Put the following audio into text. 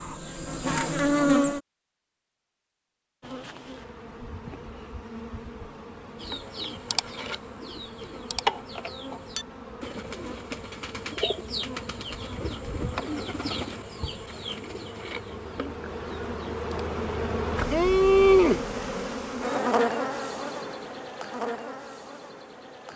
(no speech)